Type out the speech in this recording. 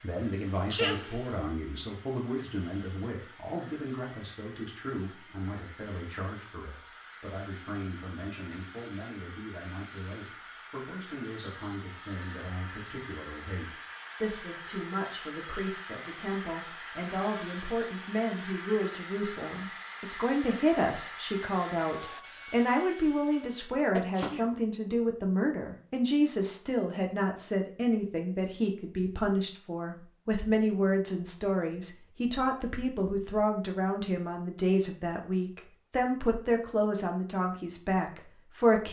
Then the advice I poured on you, so full of wisdom and of wit, all given gratis, though 'tis true, I might have fairly charged for it. But I refrained from mentioning full many a deed I might relate, for boasting is a kind of thing that I particularly hate. This was too much for the priests of the temple, and all the important men who ruled Jerusalem. "It's going to hit us," she called out, "and I would be willing to swear it had something to do with the murder." And Jesus still had not said anything that he could be punished for. With many words and stories, he taught the people who thronged around him on the days of that week. Then put their clothes on the donkey's back, for a